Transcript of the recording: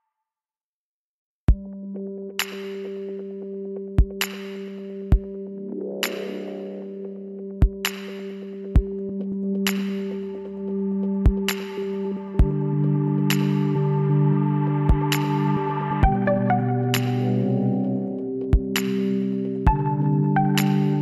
(no speech)